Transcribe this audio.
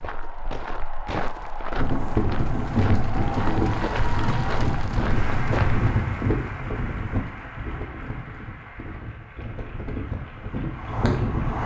(no speech)